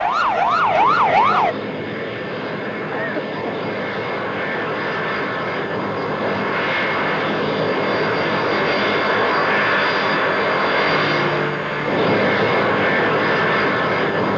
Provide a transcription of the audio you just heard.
(no speech)